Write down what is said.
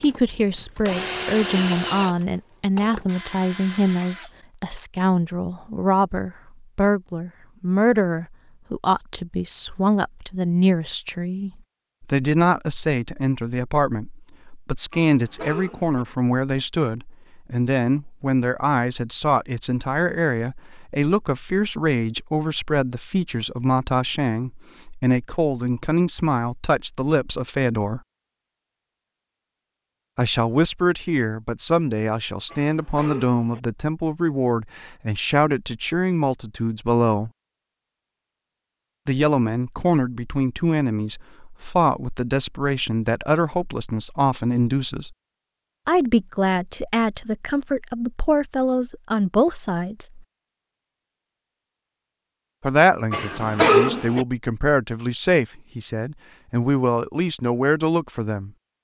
He could hear Spriggs urging him on and anathematizing him as a scoundrel, robber, burglar, murderer, who ought to be swung up to the nearest tree. They did not essay to enter the apartment, but scanned its every corner from where they stood, and then, when their eyes had sought its entire area, a look of fierce rage overspread the features of Mata Shang, and a cold and cunning smile touched the lips of Feodor. I shall whisper it here, but some day I shall stand upon the dome of the Temple of Reward and shout it to cheering multitudes below. The yellow men, cornered between two enemies, fought with the desperation that utter hopelessness often induces. I'd be glad to add to the comfort of the poor fellows on both sides. For that length of time at least they will be comparatively safe, he said, and we will at least know where to look for them.